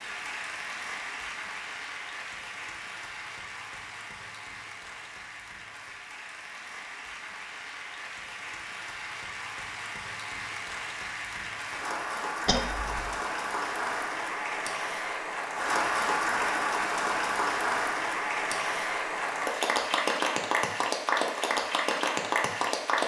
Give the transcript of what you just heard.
(no speech)